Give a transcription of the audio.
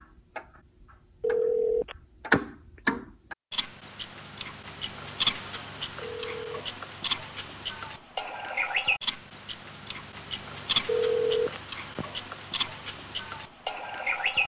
(no speech)